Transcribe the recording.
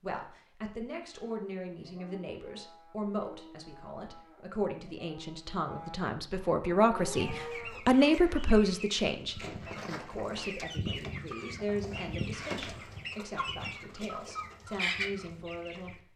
Well, at the next ordinary meeting of the neighbors, or mote, as we call it, according to the ancient tongue of the times before bureaucracy, a neighbor proposes the change, and of course, if everybody agrees, there is an end of discussion, except about details. Sounds amusing for a little.